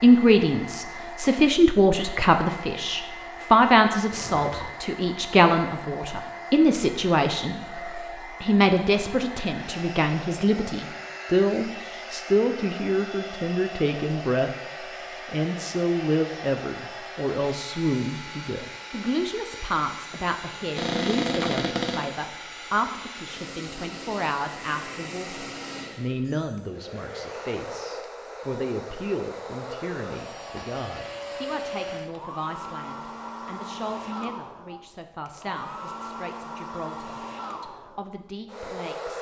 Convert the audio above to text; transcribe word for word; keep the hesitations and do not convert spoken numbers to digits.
Ingredients: sufficient water to cover the fish, five ounces of salt to each gallon of water. In this situation, he made a desperate attempt to regain his liberty. Still, still to hear her tender taken breath, and so live ever, or else swoon to death. The glutinous parts about the head lose their delicate flavour after the fish has been twenty-four hours out of the water. Nay, none those marks of face, for they appeal from tyranny to God. Few are taken north of Iceland, and the shoals never reach so far south as the Straits of Gibraltar. Of the deep lakes